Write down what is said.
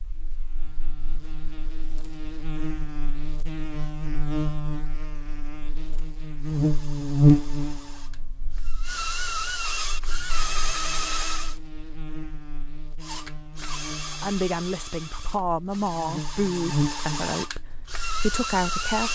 and began lisping "Papa, Mama, Boo" envelope. He took out a careful